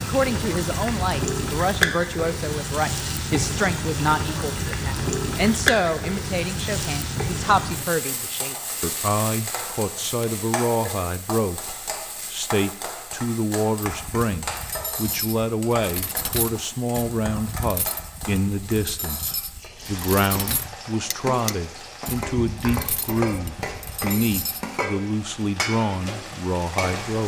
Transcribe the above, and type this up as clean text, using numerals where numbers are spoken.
According to his own lights, the Russian virtuoso was right. His strength was not equal to the task. And so, imitating Chopin, he topsy-turvied the shape. Her eye caught sight of a rawhide rope staked to the water's brink, which led away toward a small round hut in the distance. The ground was trodden into a deep groove beneath the loosely drawn rawhide rope.